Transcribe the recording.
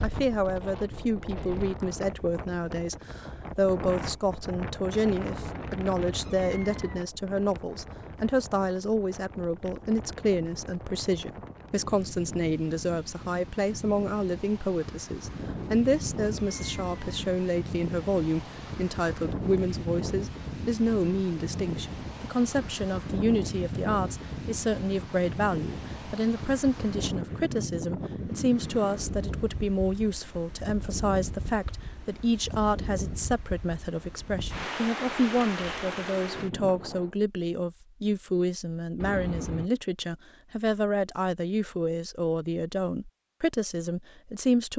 I fear, however, that few people read Miss Edgeworth nowadays, though both Scott and Turgenev acknowledge their indebtedness to her novels, and her style is always admirable in its clearness and precision. Miss Constance Naden deserves a high place among our living poetesses, and this, as Mrs. Sharp has shown lately in her volume, entitled Women's Voices, is no mean distinction. The conception of the unity of the arts is certainly of great value, but in the present condition of criticism, it seems to us that it would be more useful to emphasize the fact that each art has its separate method of expression. We have often wondered whether those who talk so glibly of Euphuism and Marianism in literature have ever read either Euphues or the Adone. Criticism, it seems to